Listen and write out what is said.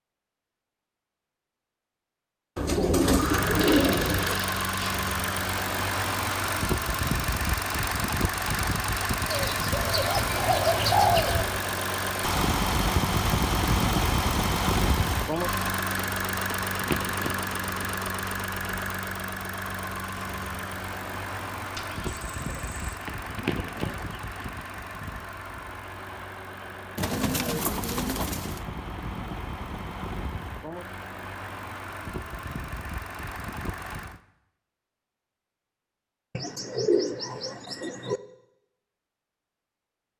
(no speech)